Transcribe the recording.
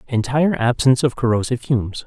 entire absence of corrosive fumes.